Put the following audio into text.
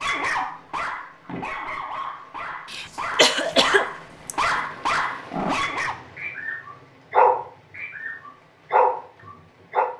(no speech)